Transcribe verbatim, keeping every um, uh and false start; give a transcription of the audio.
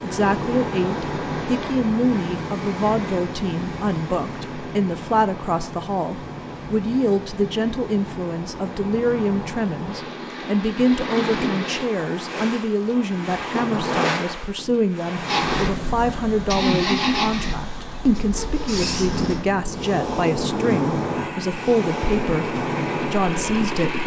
Zack will eat, Dickie and Mooney of the vaudeville team (unbooked) in the flat across the hall would yield to the gentle influence of delirium tremens and begin to overturn chairs under the illusion that Hammerstein was pursuing them with a five hundred dollars a week contract. Hanging conspicuously to the gas jet by a string was a folded paper. John seized it.